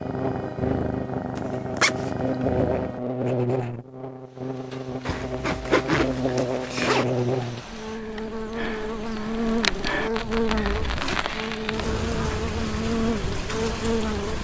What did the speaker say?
(no speech)